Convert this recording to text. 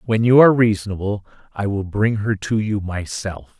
When you are reasonable, I will bring her to you myself.